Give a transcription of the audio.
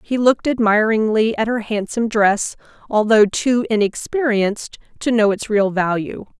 He looked admiringly at her handsome dress, although too inexperienced to know its real value.